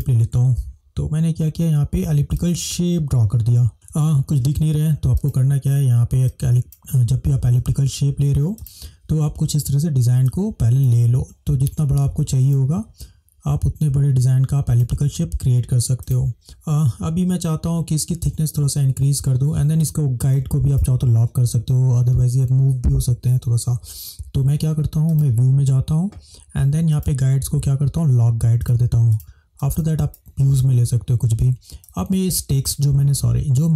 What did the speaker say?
ले लेता हूँ। तो मैंने क्या किया, यहाँ पे एलिप्टिकल शेप ड्रॉ कर दिया। कुछ दिख नहीं रहे हैं तो आपको करना क्या है, यहाँ पे जब भी आप एलिप्टिकल शेप ले रहे हो तो आप कुछ इस तरह से डिज़ाइन को पहले ले लो। तो जितना बड़ा आपको चाहिए होगा आप उतने बड़े डिज़ाइन का आप एलिप्टिकल शेप क्रिएट कर सकते हो। अभी मैं चाहता हूँ कि इसकी थिकनेस थोड़ा सा इंक्रीज़ कर दूँ, एंड देन इसको गाइड को भी आप चाहो तो लॉक कर सकते हो, अदरवाइज ये मूव भी हो सकते हैं थोड़ा सा। तो मैं क्या करता हूँ, मैं व्यू में जाता हूँ एंड देन यहाँ पे गाइड्स को क्या करता हूँ, लॉक गाइड कर देता हूँ। आफ्टर दैट आप यूज़ में ले सकते हो कुछ भी। अब ये टेक्स्ट जो